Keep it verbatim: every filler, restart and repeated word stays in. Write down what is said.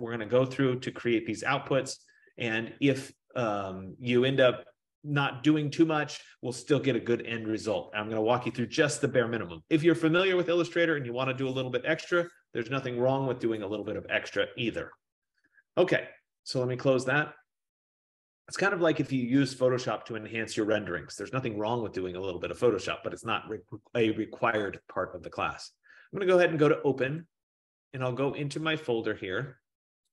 we're going to go through to create these outputs. And if um, you end up not doing too much, we'll still get a good end result. I'm going to walk you through just the bare minimum. If you're familiar with Illustrator and you want to do a little bit extra, there's nothing wrong with doing a little bit of extra either. Okay, so let me close that. It's kind of like if you use Photoshop to enhance your renderings. There's nothing wrong with doing a little bit of Photoshop, but it's not re- a required part of the class. I'm going to go ahead and go to Open, and I'll go into my folder here.